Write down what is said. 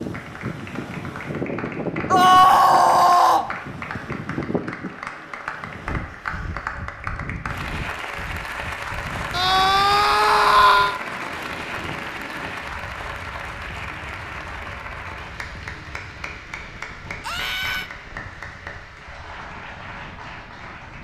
(no speech)